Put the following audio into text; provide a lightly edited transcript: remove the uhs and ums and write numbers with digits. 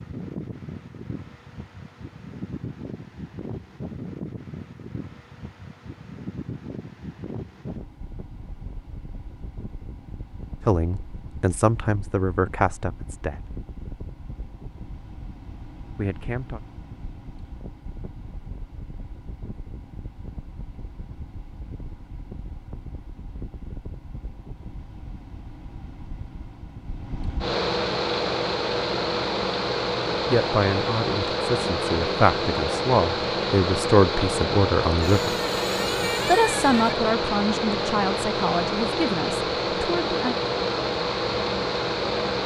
Killing, and sometimes the river cast up its dead. We had camped on yet by an odd inconsistency of fact against law, they restored peace and order on the river. Let us sum up what our plunge into child psychology has given us toward the end.